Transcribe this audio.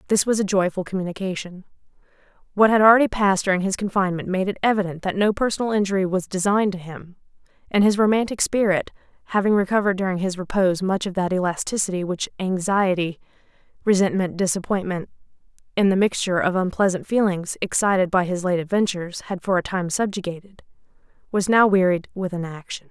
This was a joyful communication. What had already passed during his confinement made it evident that no personal injury was designed to him, and his romantic spirit, having recovered during his repose much of that elasticity which anxiety, resentment, disappointment, and the mixture of unpleasant feelings excited by his late adventures had for a time subjugated, was now wearied with inaction.